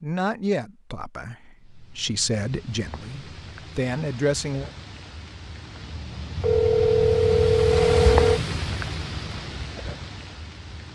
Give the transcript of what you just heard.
"Not yet, Papa," she said gently. Then, addressing her,